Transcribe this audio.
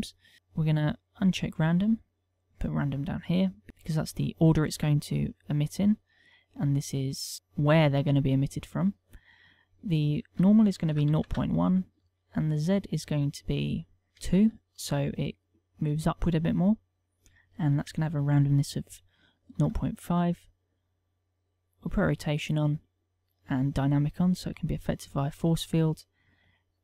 We're going to uncheck random, put random down here, because that's the order it's going to emit in, and this is where they're going to be emitted from. The normal is going to be 0.1, and the Z is going to be 2, so it moves upward a bit more, and that's going to have a randomness of 0.5. We'll put rotation on and dynamic on, so it can be affected by a force field.